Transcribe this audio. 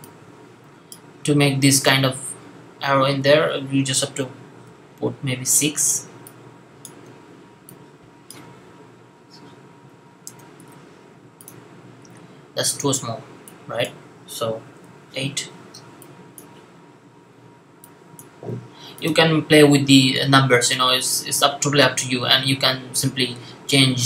to make this kind of arrow in there, you just have to put maybe 6. That's too small, right? So 8. You can play with the numbers, you know, it's totally up to you, and you can simply change